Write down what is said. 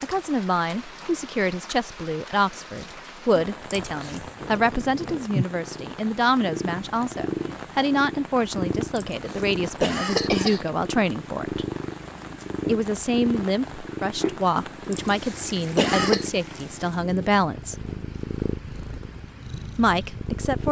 A cousin of mine, who secured his chess blue at Oxford, would, they tell me, have represented his university in the dominoes match also, had he not unfortunately dislocated the radius beam of his bazooka while training for it. It was the same limp, rushed walk which Mike had seen when Edward's safety still hung in the balance. Mike, except for